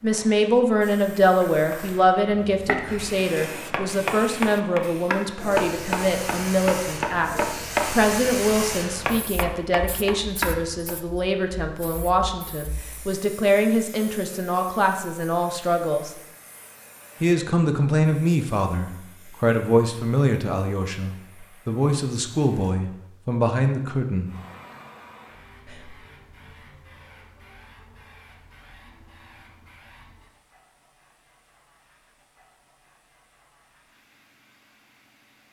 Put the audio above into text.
Miss Mabel Vernon of Delaware, beloved and gifted crusader, was the first member of a woman's party to commit a militant act. President Wilson, speaking at the dedication services of the Labor Temple in Washington, was declaring his interest in all classes and all struggles. "He has come to complain of me, Father," cried a voice familiar to Alyosha, the voice of the schoolboy, from behind the curtain.